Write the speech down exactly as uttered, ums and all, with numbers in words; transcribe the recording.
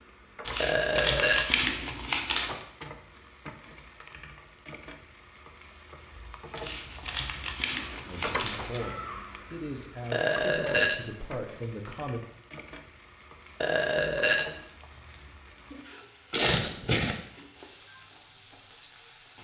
Uh, It is as difficult to depart from the common. Uh,